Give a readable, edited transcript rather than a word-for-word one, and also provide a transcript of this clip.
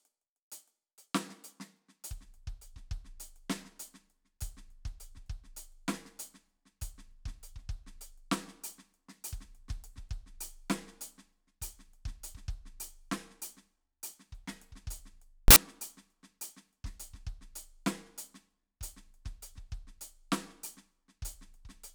(no speech)